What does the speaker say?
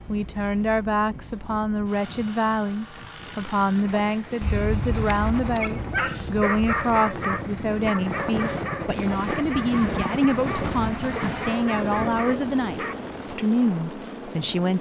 We turned our backs upon the wretched valley, upon the bank that girds it round about, going across it without any speed. But you're not going to begin gadding about to concert and staying out all hours of the night? Afternoon. Then she went